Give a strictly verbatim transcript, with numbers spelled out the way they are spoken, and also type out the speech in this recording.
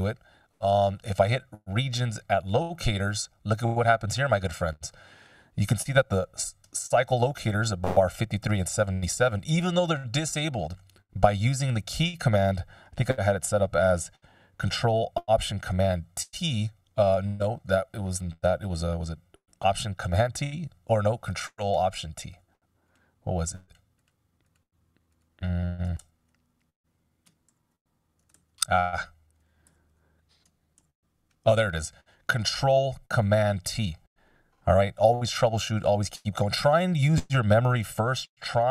it. Um, if I hit regions at locators, look at what happens here, my good friends. You can see that the cycle locators at bar fifty-three and seventy-seven, even though they're disabled, by using the key command, I think I had it set up as control option command T. Uh, no, that it wasn't that. It was a, was it option command T or no, control option T? What was it? Mm. Ah. Oh, there it is. Control command T. All right. Always troubleshoot. Always keep going. Try and use your memory first. Try